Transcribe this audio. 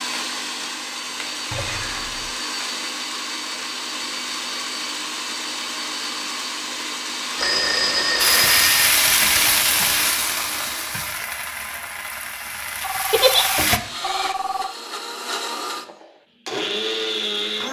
(no speech)